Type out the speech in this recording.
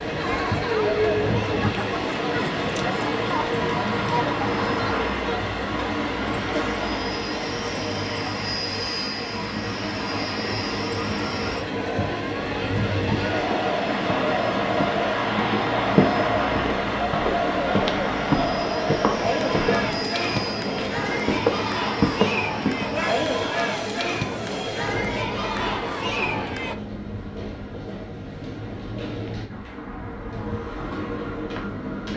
(no speech)